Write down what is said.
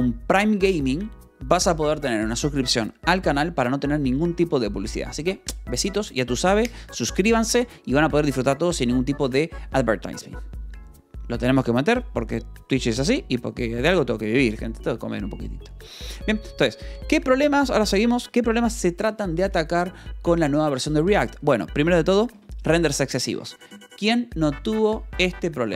Prime Gaming vas a poder tener una suscripción al canal para no tener ningún tipo de publicidad. Así que, besitos, ya tú sabes, suscríbanse y van a poder disfrutar todos sin ningún tipo de advertisement. Lo tenemos que meter porque Twitch es así y porque de algo tengo que vivir, gente. Tengo que comer un poquitito. Bien, entonces, ¿qué problemas? Ahora seguimos. ¿Qué problemas se tratan de atacar con la nueva versión de React? Bueno, primero de todo, renders excesivos. ¿Quién no tuvo este problema?